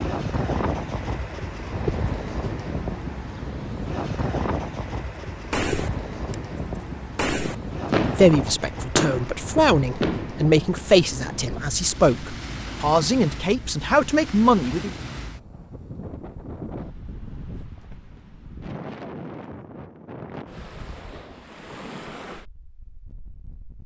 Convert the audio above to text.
Very respectful tone, but frowning and making faces at him as he spoke. Parsing and capes and how to make money with it.